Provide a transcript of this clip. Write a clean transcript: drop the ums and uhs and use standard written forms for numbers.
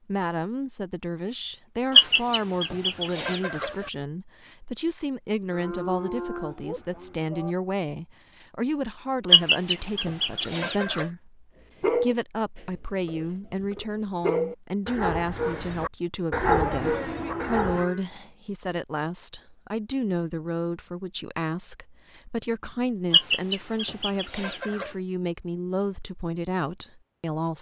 "Madam," said the dervish, "they are far more beautiful than any description, but you seem ignorant of all the difficulties that stand in your way, or you would hardly have undertaken such an adventure. Give it up, I pray you, and return home, and do not ask me to help you to a cruel death." "My lord," he said at last, "I do know the road for which you ask, but your kindness and the friendship I have conceived for you make me loath to point it out. Also,